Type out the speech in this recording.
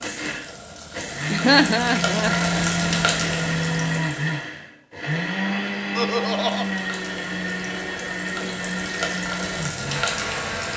(no speech)